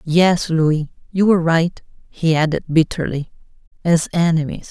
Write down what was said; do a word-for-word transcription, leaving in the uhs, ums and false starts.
Yes, Louis, you were right, he added bitterly. As enemies,